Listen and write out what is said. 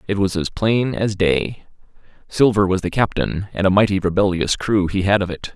It was as plain as day. Silver was the captain, and a mighty rebellious crew he had of it.